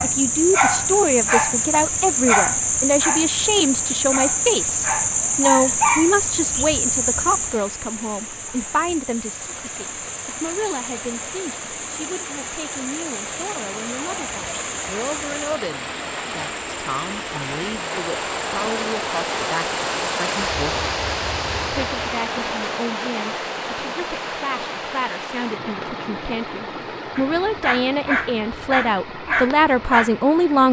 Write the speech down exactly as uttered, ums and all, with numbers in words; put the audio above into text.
If you do, the story of this will get out everywhere, and I shall be ashamed to show my face. No, we must just wait until the Cock girls come home, and bind them to secrecy. If Marilla had been stingy, she wouldn't have taken you and Flora when your mother died. "We're over an oven," gasped Tom, and waved the whip solidly across the back of the frightened horses. Quick as that in her own hands, a terrific crash and clatter sounded from the kitchen pantry. Marilla, Diana, and Anne fled out, the latter pausing only long